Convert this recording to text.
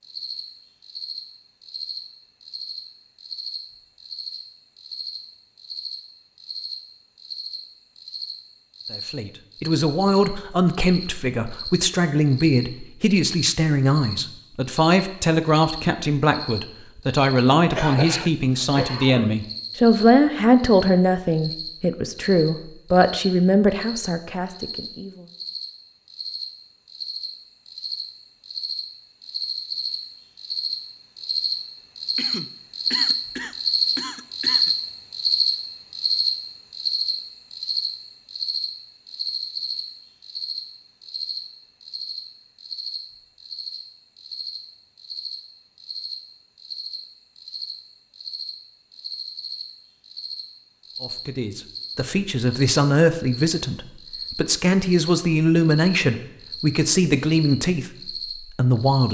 their fleet. It was a wild, unkempt figure with straggling beard, hideously staring eyes. At 5 telegraphed Captain Blackwood that I relied upon his keeping sight of the enemy. Chauvelin had told her nothing, it was true, but she remembered how sarcastic and evil. Of Cadiz. The features of this unearthly visitant, but scanty as was the illumination, we could see the gleaming teeth and the wild